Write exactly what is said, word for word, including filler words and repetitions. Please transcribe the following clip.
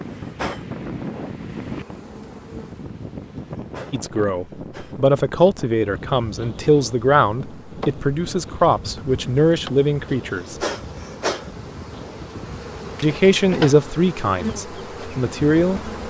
Seeds grow, but if a cultivator comes and tills the ground, it produces crops which nourish living creatures. Education is of three kinds: material,